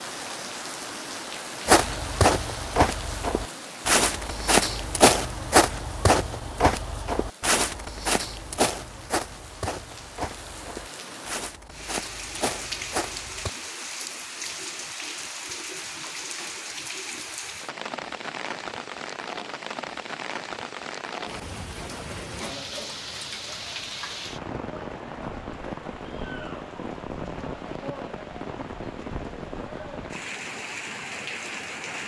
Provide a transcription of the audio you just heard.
(no speech)